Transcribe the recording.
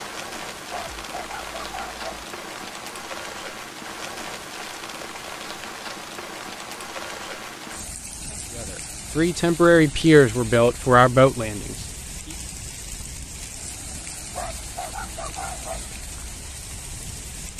Three temporary piers were built for our boat landings.